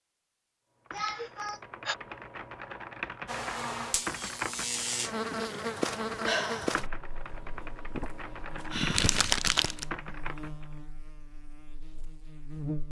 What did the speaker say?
(no speech)